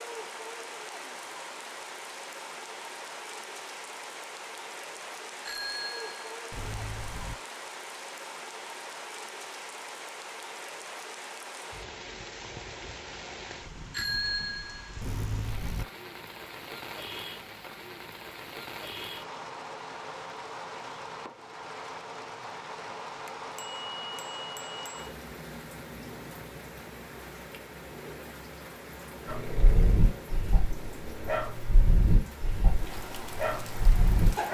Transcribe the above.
(no speech)